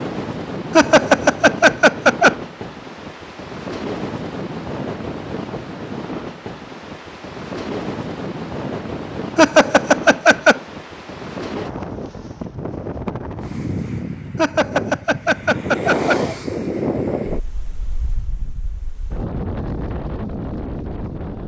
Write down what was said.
(no speech)